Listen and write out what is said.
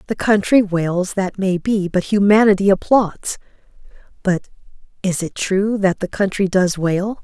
The country wails, that may be, but humanity applauds. But is it true that the country does wail?